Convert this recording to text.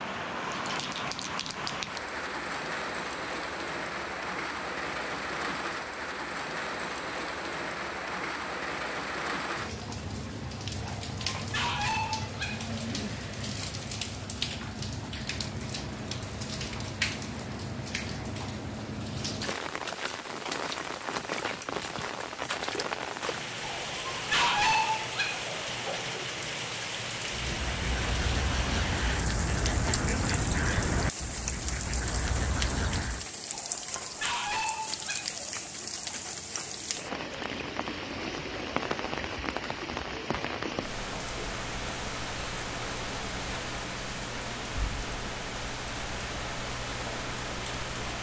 (no speech)